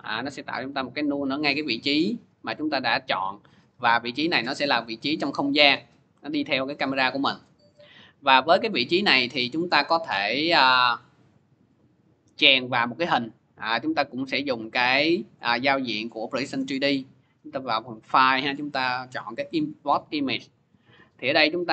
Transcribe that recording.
nó sẽ tạo cho chúng ta một cái null ở ngay cái vị trí mà chúng ta đã chọn, và vị trí này nó sẽ là vị trí trong không gian, nó đi theo cái camera của mình. Và với cái vị trí này thì chúng ta có thể chèn vào một cái hình. Chúng ta cũng sẽ dùng cái giao diện của Precision 3D. Chúng ta vào phần file ha, chúng ta chọn cái import image. Thì ở đây chúng ta